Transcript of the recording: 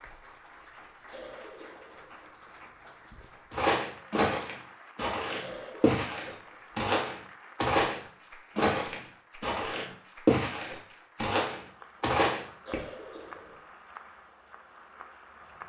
(no speech)